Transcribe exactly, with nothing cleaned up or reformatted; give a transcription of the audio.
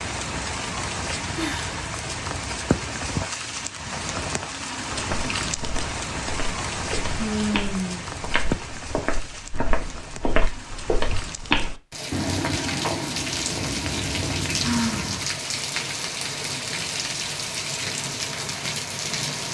(no speech)